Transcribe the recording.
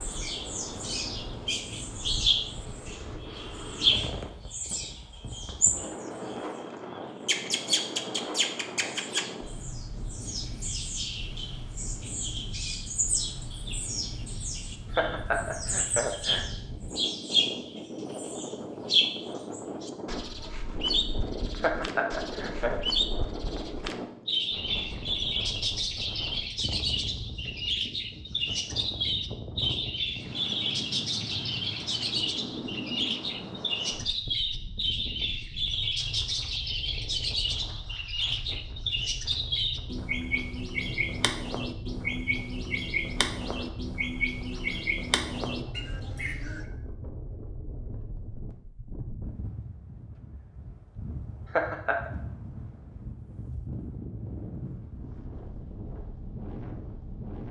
(no speech)